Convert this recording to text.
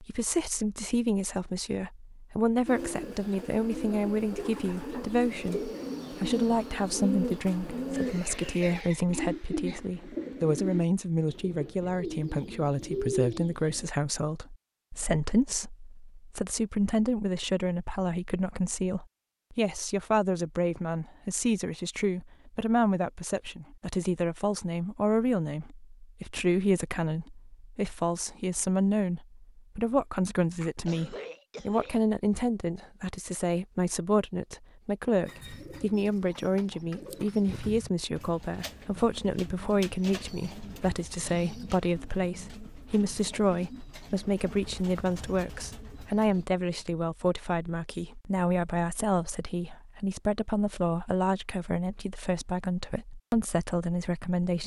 You persist in deceiving yourself, monsieur, and will never accept of me the only thing I am willing to give you, devotion. I should like to have something to drink, said the musketeer, raising his head piteously. There was a remains of military regularity and punctuality preserved in the grocer's household. Sentence? Said the superintendent with a shudder and a pallor he could not conceal. Yes, your father is a brave man, a Caesar it is true, but a man without perception. That is either a false name or a real name. If true, he is a canon. If false, he is some unknown. But of what consequence is it to me? In what can an intendant, that is to say, my subordinate, my clerk, give me umbrage or injure me, even if he is Monsieur Colbert? Unfortunately, before he can reach me, that is to say, the body of the place, he must destroy, must make a breach in the advanced works. And I am devilishly well fortified, Marquis. Now we are by ourselves, said he, and he spread upon the floor a large cover and emptied the first bag onto it. Once settled and his recommendation